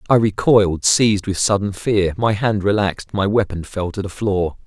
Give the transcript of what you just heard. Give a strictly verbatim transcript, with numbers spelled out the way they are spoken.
I recoiled, seized with sudden fear. My hand relaxed, my weapon fell to the floor.